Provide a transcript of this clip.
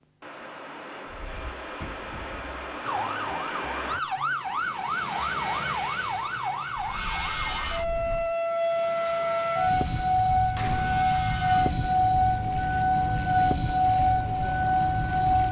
(no speech)